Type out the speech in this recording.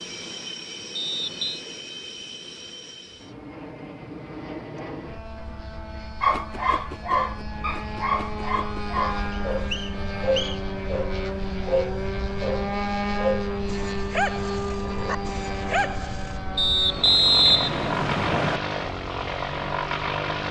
(no speech)